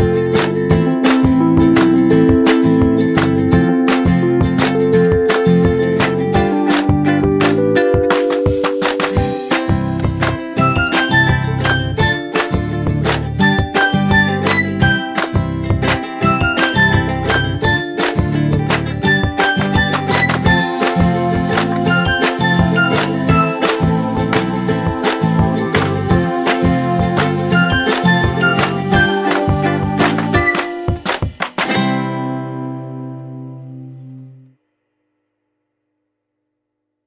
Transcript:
(no speech)